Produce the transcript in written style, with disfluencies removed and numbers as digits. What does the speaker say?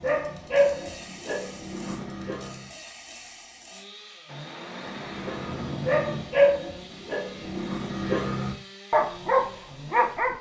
(no speech)